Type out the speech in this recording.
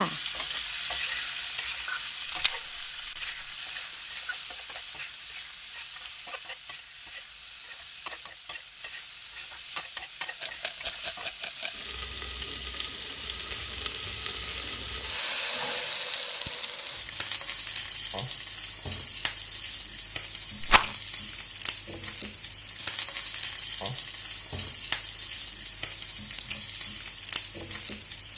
(no speech)